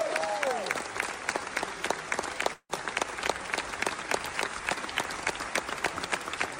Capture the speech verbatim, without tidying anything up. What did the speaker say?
(no speech)